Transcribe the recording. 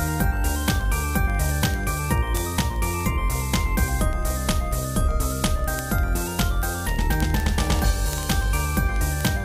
(no speech)